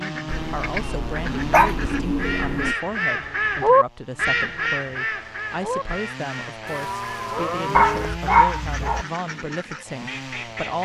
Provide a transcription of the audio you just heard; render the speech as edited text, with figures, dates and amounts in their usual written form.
are also branded very distinctly on his forehead, interrupted a second query. I suppose them, of course, to be the initials of Wilhelm von Berlifitzing, but all